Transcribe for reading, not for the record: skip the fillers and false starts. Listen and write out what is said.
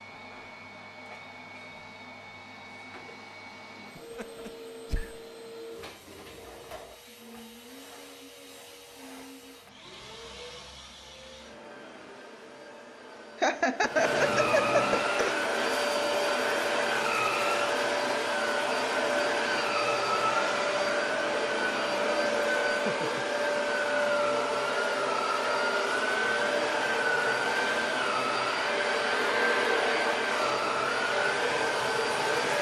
(no speech)